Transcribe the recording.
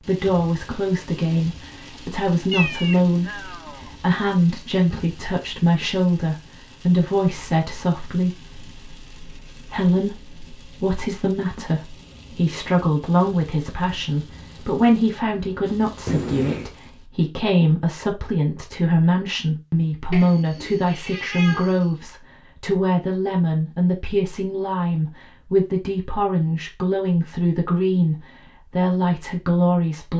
The door was closed again, but I was not alone. A hand gently touched my shoulder, and a voice said softly, "Helen, what is the matter?" He struggled long with his passion, but when he found he could not subdue it, he came a suppliant to her mansion. Me, Pomona, to thy citron groves, to where the lemon and the piercing lime, with the deep orange glowing through the green, their lighter glories